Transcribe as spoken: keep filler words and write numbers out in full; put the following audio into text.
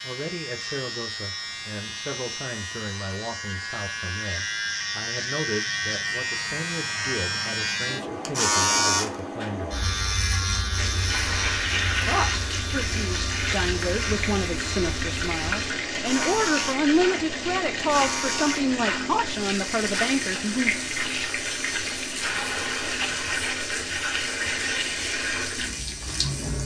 Already at Saragossa, and several times during my walking south from there, I had noted that what the Spaniards did had a strange affinity to the work of Flanders. But, pursued Danglars with one of his sinister smiles, an order for unlimited credit calls for something like caution on the part of the bankers.